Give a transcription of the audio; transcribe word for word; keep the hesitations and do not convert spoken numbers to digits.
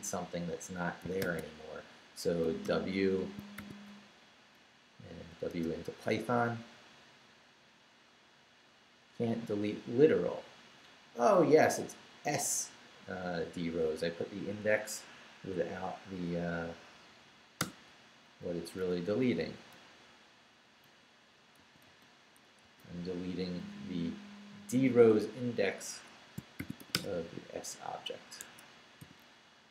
something that's not there anymore. So W and W into Python. Can't delete literal. Oh yes, it's S uh, D rows. I put the index without the uh, what it's really deleting. I'm deleting the D rows index of the S object.